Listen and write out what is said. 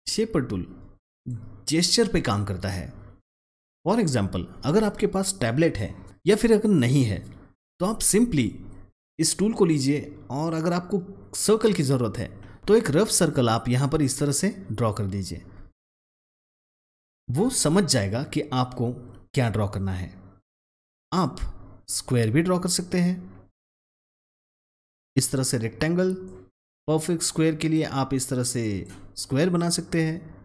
Shaper tool gesture पे काम करता है। फॉर एग्जाम्पल, अगर आपके पास टैबलेट है या फिर अगर नहीं है तो आप सिंपली इस टूल को लीजिए और अगर आपको सर्कल की ज़रूरत है तो एक रफ सर्कल आप यहाँ पर इस तरह से ड्रॉ कर दीजिए। वो समझ जाएगा कि आपको क्या ड्रॉ करना है। आप स्क्वायर भी ड्रॉ कर सकते हैं, इस तरह से रेक्टेंगल। परफेक्ट स्क्वायर के लिए आप इस तरह से स्क्वायर बना सकते हैं।